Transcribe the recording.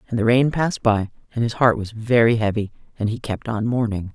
And the rain passed by, and his heart was very heavy, and he kept on mourning.